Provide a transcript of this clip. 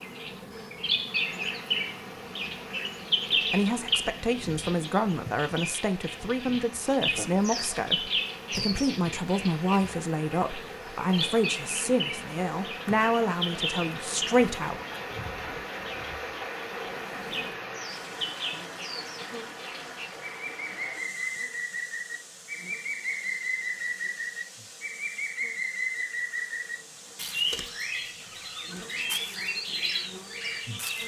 And he has expectations from his grandmother of an estate of 300 serfs near Moscow. To complete my troubles, my wife is laid up. I'm afraid she's seriously ill. Now allow me to tell you straight out.